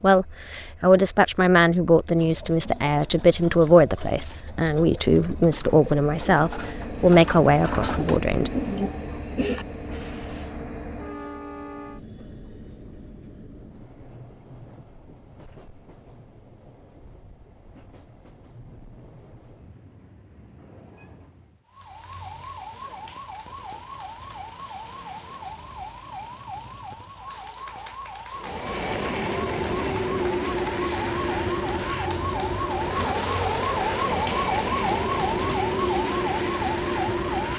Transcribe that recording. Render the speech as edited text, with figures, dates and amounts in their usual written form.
Well, I will dispatch my man who brought the news to Mr. Eyre to bid him to avoid the place, and we two, Mr. Alban and myself, will make our way across the Wardrain.